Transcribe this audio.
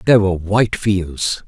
There were white fields.